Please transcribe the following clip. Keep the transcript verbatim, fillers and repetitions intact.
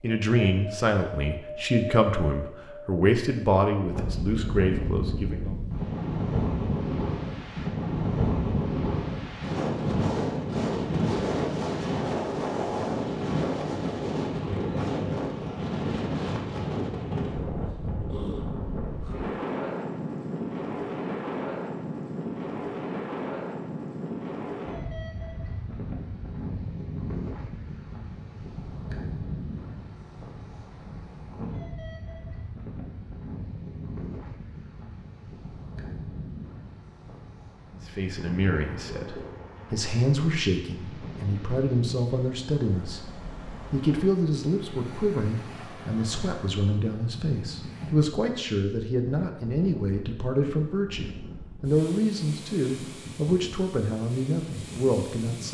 In a dream, silently, she had come to him, her wasted body with its loose grave clothes giving him. Face in a mirror, he said. His hands were shaking, and he prided himself on their steadiness. He could feel that his lips were quivering, and the sweat was running down his face. He was quite sure that he had not in any way departed from virtue, and there were reasons, too, of which Torpenhow knew nothing. The world could not say.